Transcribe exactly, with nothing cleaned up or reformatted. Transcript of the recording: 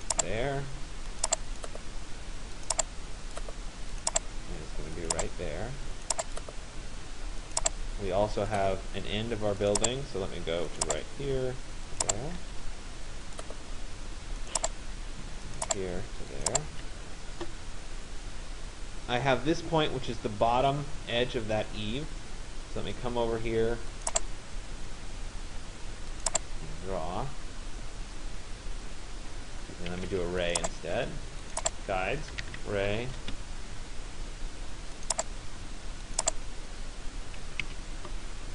there. And it's going to be right there. We also have an end of our building, so let me go to right here, there. Here to there. I have this point, which is the bottom edge of that eave. So let me come over here and draw. And let me do a ray instead. Guides, ray.